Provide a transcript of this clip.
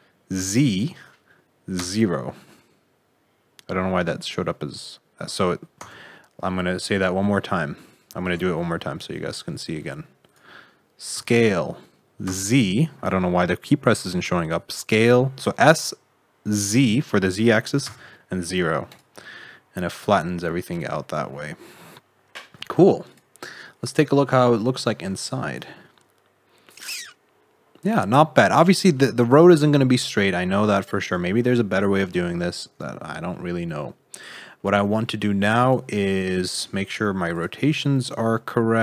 Z0. I don't know why that showed up as so. I'm going to say that one more time. I'm going to do it one more time so you guys can see again. Scale Z. I don't know why the key press isn't showing up. Scale, so S, Z for the Z axis, and 0. And it flattens everything out that way. Cool. Let's take a look how it looks like inside. Yeah, not bad. Obviously, the road isn't going to be straight. I know that for sure. Maybe there's a better way of doing this that I don't really know. What I want to do now is make sure my rotations are correct.